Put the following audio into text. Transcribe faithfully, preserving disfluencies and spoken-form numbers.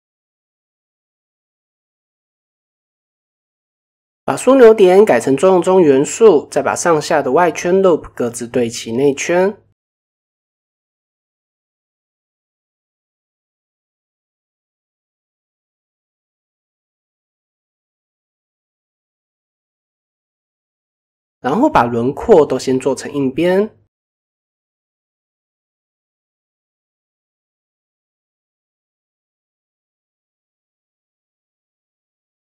把枢纽点改成作用中元素，再把上下的外圈 loop 各自对齐内圈。然后把轮廓都先做成硬边。